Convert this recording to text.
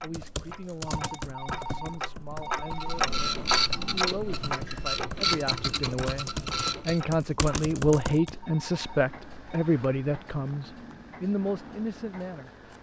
always creeping along the ground with some small angular point, he will always magnify every object in the way, and consequently will hate and suspect everybody that comes, in the most innocent manner.